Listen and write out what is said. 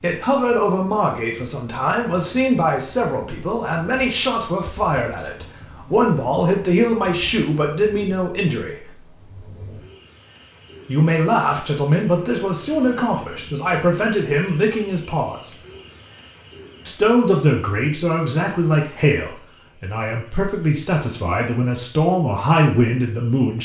It hovered over Margate for some time, was seen by several people, and many shots were fired at it. One ball hit the heel of my shoe, but did me no injury. You may laugh, gentlemen, but this was soon accomplished, as I prevented him licking his paws. Stones of their grapes are exactly like hail, and I am perfectly satisfied that when a storm or high wind and the moon